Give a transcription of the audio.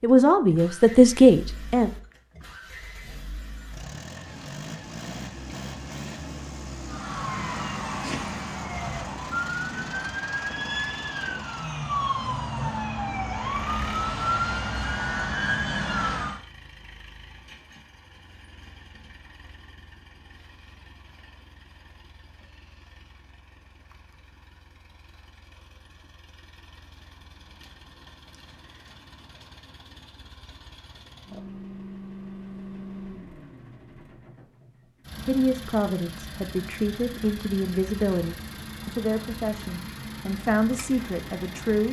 It was obvious that this gate and hideous Providence had retreated into the invisibility of their profession and found the secret of a true